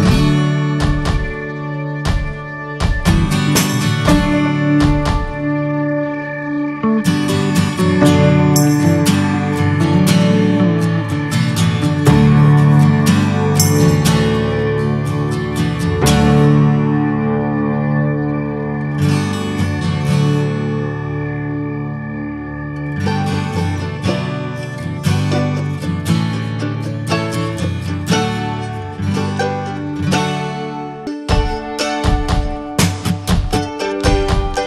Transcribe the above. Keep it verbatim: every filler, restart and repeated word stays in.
(no speech)